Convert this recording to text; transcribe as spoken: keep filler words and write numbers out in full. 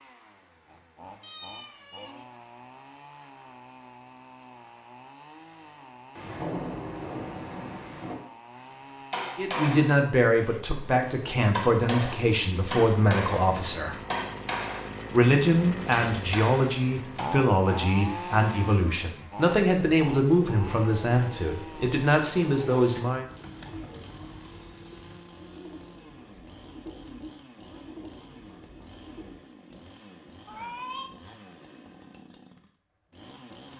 It we did not bury, but took back to camp for identification before the medical officer. Religion and geology, philology and evolution. Nothing had been able to move him from this attitude. It did not seem as though his mind...